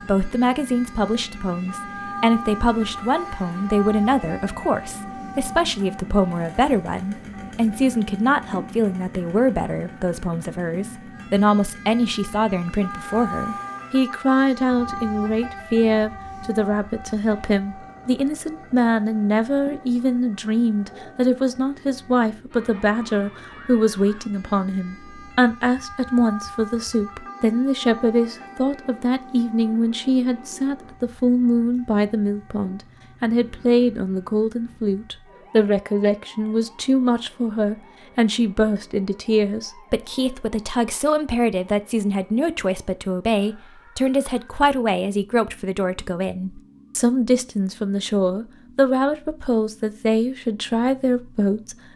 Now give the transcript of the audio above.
Both the magazines published poems, and if they published one poem, they would another, of course, especially if the poem were a better one, and Susan could not help feeling that they were better, those poems of hers, than almost any she saw there in print before her. He cried out in great fear to the rabbit to help him. The innocent man never even dreamed that it was not his wife but the badger who was waiting upon him, and asked at once for the soup. Then the shepherdess thought of that evening when she had sat at the full moon by the mill pond, and had played on the golden flute. The recollection was too much for her, and she burst into tears. But Keith, with a tug so imperative that Susan had no choice but to obey, turned his head quite away as he groped for the door to go in. Some distance from the shore, the rabbit proposed that they should try their boats